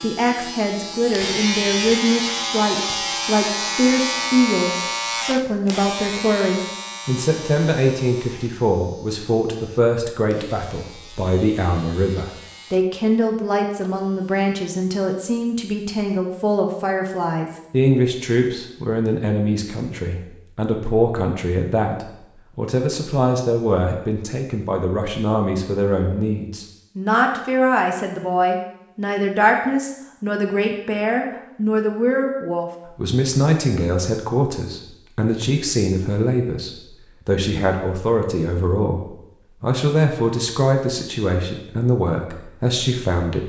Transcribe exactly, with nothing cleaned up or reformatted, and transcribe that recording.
The axe-heads glittered in their rhythmic flight, like fierce eagles circling about their quarry. In September eighteen fifty-four was fought the first great battle by the Alma River. They kindled lights among the branches until it seemed to be tangled full of fireflies. The English troops were in an enemy's country, and a poor country at that. Whatever supplies there were had been taken by the Russian armies for their own needs. "Not fear I," said the boy. "Neither darkness, nor the Great Bear, nor the werewolf," was Miss Nightingale's headquarters, and the chief scene of her labours, though she had authority over all. I shall therefore describe the situation and the work as she found it